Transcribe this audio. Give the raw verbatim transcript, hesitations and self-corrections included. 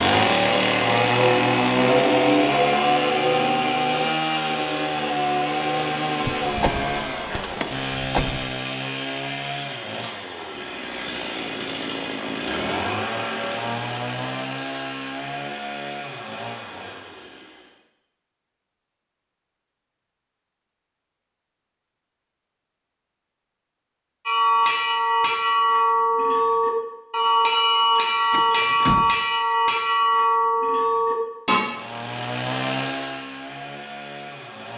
(no speech)